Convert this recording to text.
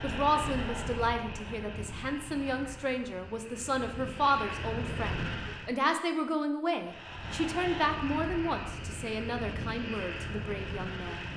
But Rosalind was delighted to hear that this handsome young stranger was the son of her father's old friend, and as they were going away, she turned back more than once to say another kind word to the brave young man.